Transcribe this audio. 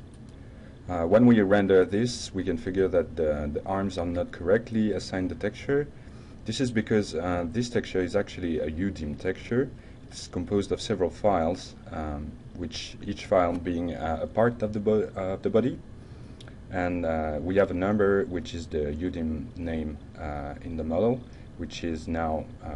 When we render this, we can figure that the arms are not correctly assigned the texture. This is because this texture is actually a UDIM texture. It's composed of several files, which each file being a part of the body. And we have a number which is the UDIM name in the model, which is now